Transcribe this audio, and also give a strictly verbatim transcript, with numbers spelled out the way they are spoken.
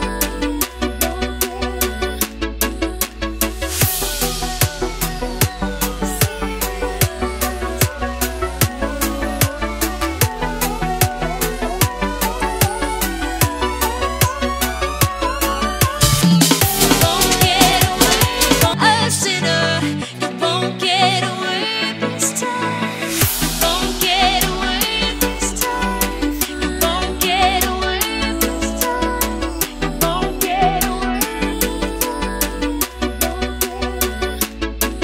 (no speech)